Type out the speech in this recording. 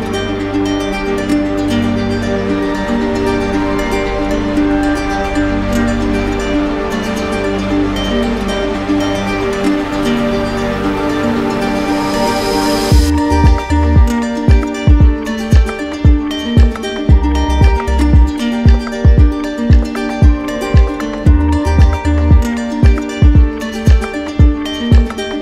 (no speech)